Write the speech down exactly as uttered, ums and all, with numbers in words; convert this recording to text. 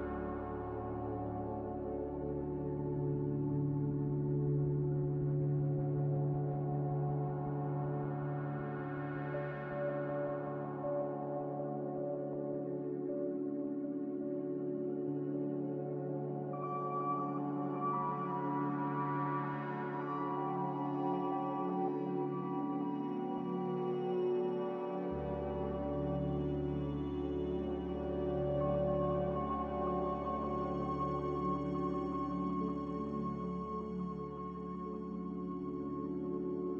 (no speech)